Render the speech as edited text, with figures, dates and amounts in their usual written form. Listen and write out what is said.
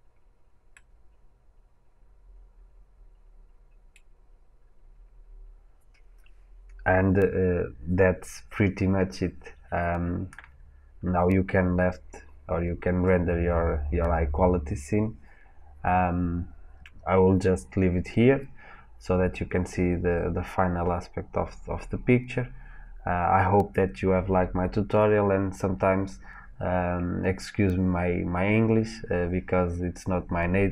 And that's pretty much it. Now you can render your high quality scene. I will just leave it here so that you can see the final aspect of the picture. I hope that you have liked my tutorial, and sometimes excuse my English because it's not my native